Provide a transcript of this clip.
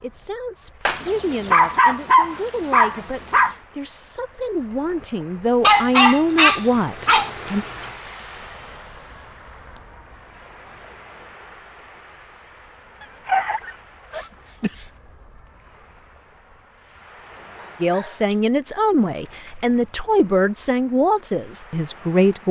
It sounds pretty enough, and it's a little like, but there's something wanting, though I know not what. Gale sang in its own way, and the toy bird sang waltzes. His great